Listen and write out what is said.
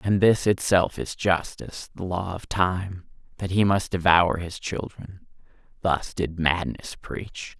And this itself is justice, the law of time, that he must devour his children. Thus did madness preach.